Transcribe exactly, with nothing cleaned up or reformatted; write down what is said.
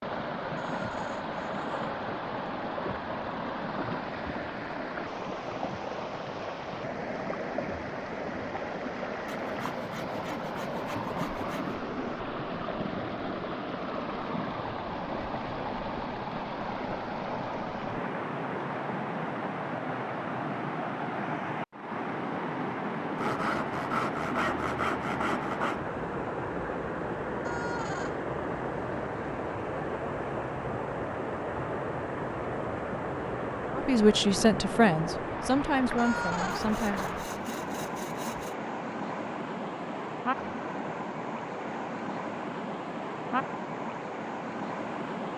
Copies which you sent to friends. Sometimes one phone, sometimes... Huh? Huh?